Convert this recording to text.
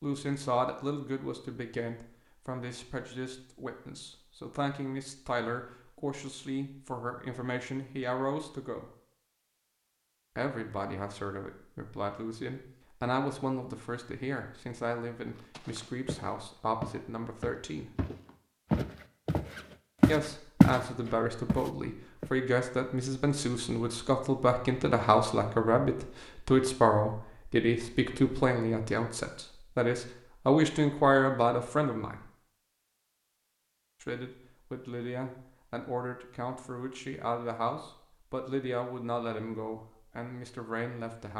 Lucian saw that little good was to be gained from this prejudiced witness, so thanking Miss Tyler cautiously for her information, he arose to go. "Everybody has heard of it," replied Lucian, "and I was one of the first to hear, since I live in Miss Greaves' house, opposite number 13. "Yes," answered the barrister boldly, for he guessed that Mrs. Bensusan would scuttle back into the house like a rabbit to its burrow, did he speak too plainly at the outset. "That is, I wish to inquire about a friend of mine." Traded with Lydia and ordered Count Ferrucci out of the house, but Lydia would not let him go, and Mr. Vrain left the house.